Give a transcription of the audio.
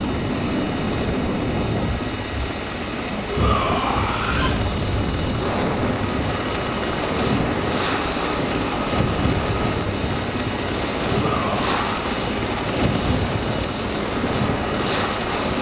(no speech)